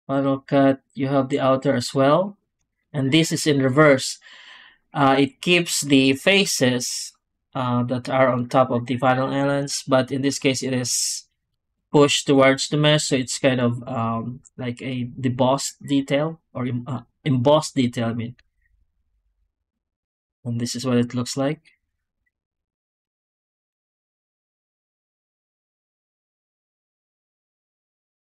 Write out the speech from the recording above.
Auto cut, you have the outer as well. And this is in reverse. It keeps the faces that are on top of the final islands, but in this case it is pushed towards the mesh, so it's kind of like a embossed detail, or embossed detail, I mean. And this is what it looks like.